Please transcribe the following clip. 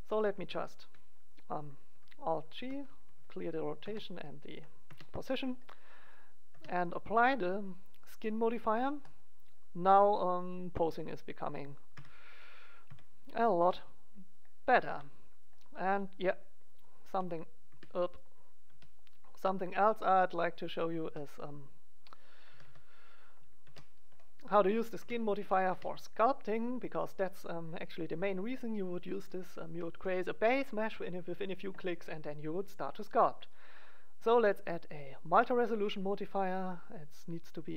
So let me just Alt-G, clear the rotation and the position, and apply the skin modifier. Now posing is becoming a lot better. And yeah, something else I'd like to show you is how to use the skin modifier for sculpting, because that's actually the main reason you would use this. You would create a base mesh within a few clicks, and then you would start to sculpt. So let's add a multi-resolution modifier. It needs to be